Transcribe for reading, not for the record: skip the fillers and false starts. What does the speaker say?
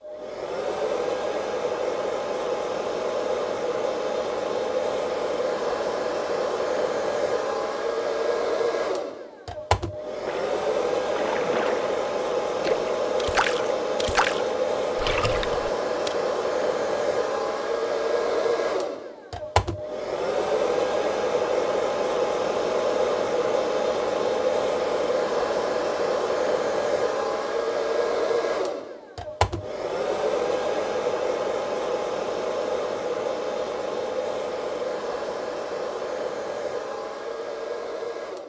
(no speech)